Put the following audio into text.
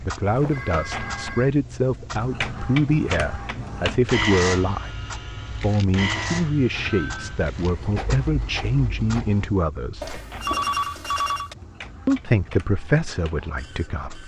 The cloud of dust spread itself out through the air as if it were alive, forming curious shapes that were forever changing into others. I don't think the professor would like to come.